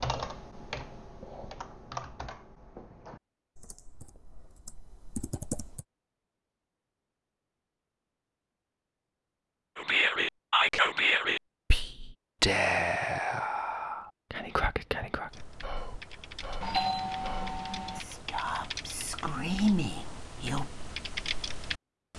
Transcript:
Der. Candy Cracker, Candy Cracker. Stop screaming. You